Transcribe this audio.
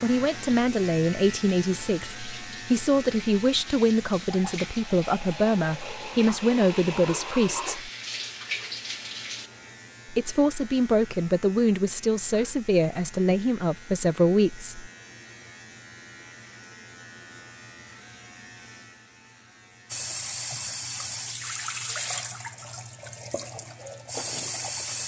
When he went to Mandalay in 1886, he saw that if he wished to win the confidence of the people of Upper Burma, he must win over the Buddhist priests. Its force had been broken, but the wound was still so severe as to lay him up for several weeks.